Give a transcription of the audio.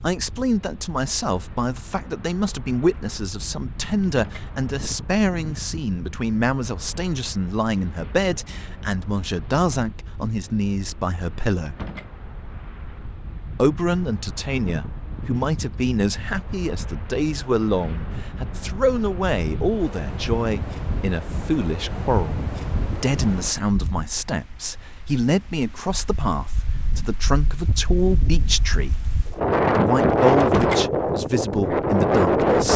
I explained that to myself by the fact that they must have been witnesses of some tender and despairing scene between Mademoiselle Stangerson lying in her bed and Monsieur Darzac on his knees by her pillow. Oberon and Titania, who might have been as happy as the days were long, had thrown away all their joy in a foolish quarrel. Dead in the sound of my steps, he led me across the path to the trunk of a tall beech tree, the white bowl of which was visible in the darkness.